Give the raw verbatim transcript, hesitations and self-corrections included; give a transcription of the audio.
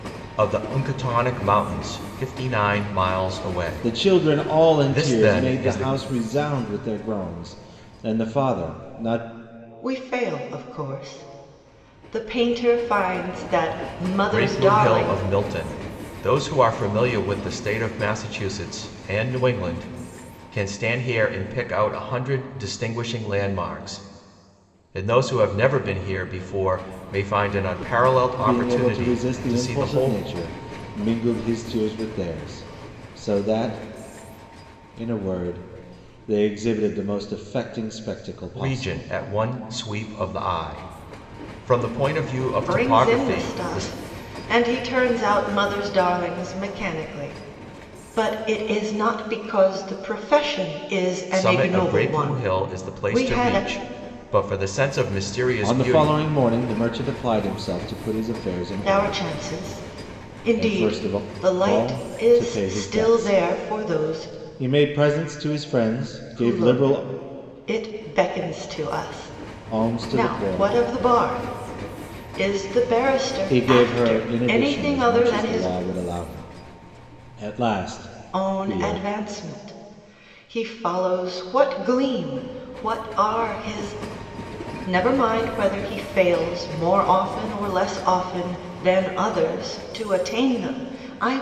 of the Uncatonic Mountains, fifty-nine miles away. The children, all in this tears, made the house the... resound with their groans. And the father, not... We fail, of course. The painter finds that Mother's Darling Hill of Milton. Those who are familiar with the state of Massachusetts and New England can stand here and pick out a hundred distinguishing landmarks. And those who have never been here before may find an unparalleled opportunity to, resist the to see the whole nature, mingled his tears with theirs, so that, in a word, they exhibited the most affecting spectacle possible. Region at one sweep of the eye. From the point of view of Brings topography, in the stuff, and he turns out Mother's Darlings mechanically. But it is not because the profession is an Summit ignoble of Great Blue Hill is the place we to reach. A... But for the sense of mysterious On the beauty. Following morning, the merchant applied himself to put his affairs in order. Our chances. Indeed, first of all, the light all is still debts. There for those. He made presents to his friends, gave Look, liberal... It beckons to us. Alms to now, the poor. What of the bar? Is the barrister he gave her in anything other than his law would allow him. At last, own advancement? He follows what gleam, what are his... Never mind whether he fails more often or less often than others to attain them.